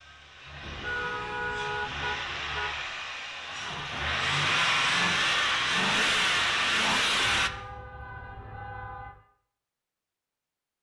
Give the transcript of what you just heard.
(no speech)